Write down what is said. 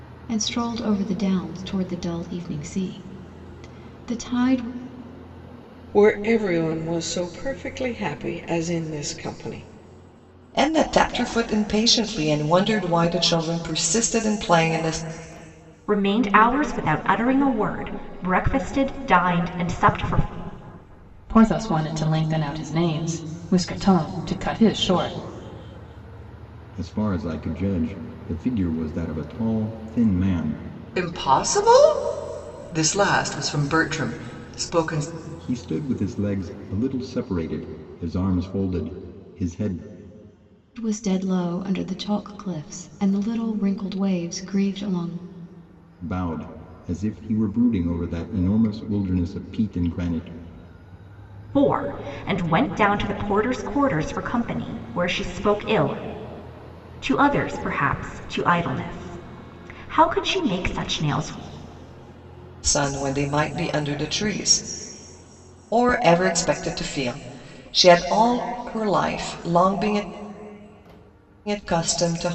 and strolled over the downs toward the dull evening sea. The tide, where everyone was so perfectly happy as in this company. Edna tapped her foot impatiently and wondered why the children persisted in playing in this. Remained hours without uttering a word, breakfasted, dined, and supped for. Porthos wanted to lengthen out his names, Mousqueton to cut his short. As far as I could judge, the figure was that of a tall, thin man. Impossible? This last was from Bertram, spoken. He stood with his legs a little separated, his arms folded, his head. It was dead low under the chalk cliffs, and the little wrinkled waves grieved along. Bowed, as if he were brooding over that enormous wilderness of peat and granite. 4, and went down to the porter's quarters for company, where she spoke ill. To others, perhaps, to idleness. How could she make such nails? Sun when they might be under the trees, or ever expected to feel. She had all her life long been accustomed to